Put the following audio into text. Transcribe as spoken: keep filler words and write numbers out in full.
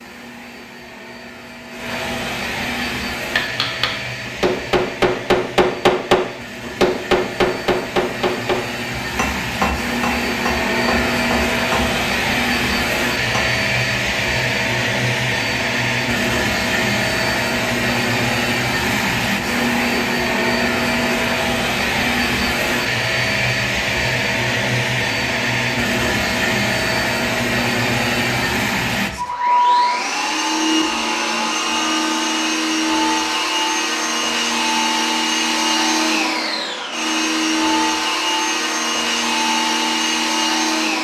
(no speech)